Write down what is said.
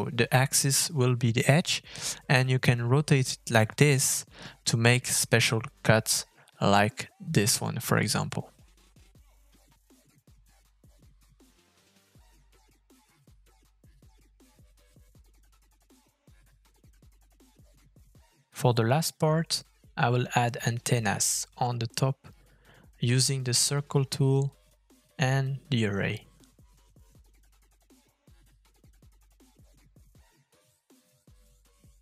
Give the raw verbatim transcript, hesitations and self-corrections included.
the axis will be the edge, and you can rotate it like this to make special cuts like this one, for example. For the last part, I will add antennas on the top using the circle tool and the array.